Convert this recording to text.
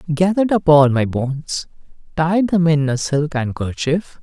gathered up all my bones, tied them in a silk handkerchief,